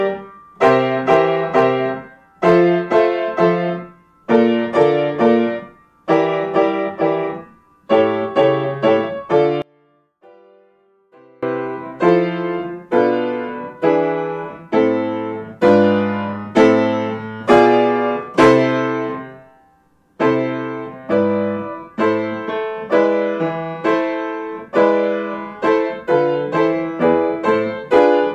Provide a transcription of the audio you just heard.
(no speech)